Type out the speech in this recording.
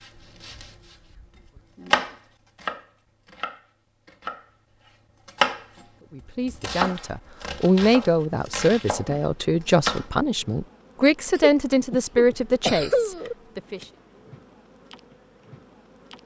We please the janitor, or we may go without service a day or two just for punishment. Griggs had entered into the spirit of the chase. The fish...